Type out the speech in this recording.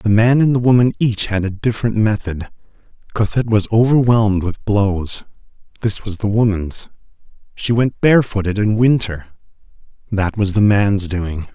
The man and the woman each had a different method. Cosette was overwhelmed with blows. This was the woman's. She went barefooted in winter. That was the man's doing.